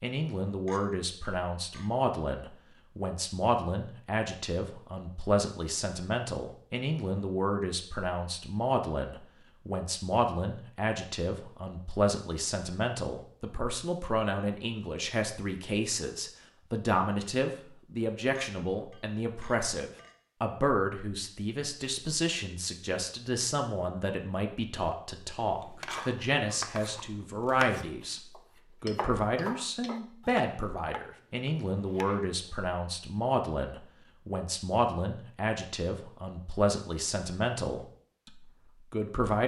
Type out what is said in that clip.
In England, the word is pronounced maudlin, whence maudlin, adjective, unpleasantly sentimental. In England, the word is pronounced maudlin, whence maudlin, adjective, unpleasantly sentimental. The personal pronoun in English has 3 cases: the dominative, the objectionable, and the oppressive. A bird whose thievish disposition suggested to someone that it might be taught to talk. The genus has 2 varieties: good providers and bad providers. In England, the word is pronounced maudlin, whence maudlin, adjective, unpleasantly sentimental. Good providers